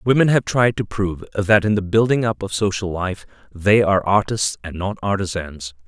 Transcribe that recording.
Women have tried to prove that in the building up of social life, they are artists and not artisans.